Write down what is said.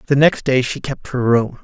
The next day she kept her room.